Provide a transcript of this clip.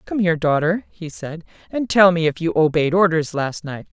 "Come here, daughter," he said, "and tell me if you obeyed orders last night.